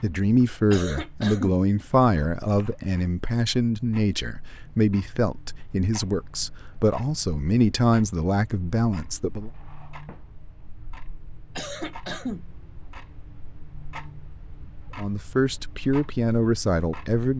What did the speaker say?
The dreamy fervor and the glowing fire of an impassioned nature may be felt in his works, but also many times the lack of balance that belongs. On the first pure piano recital ever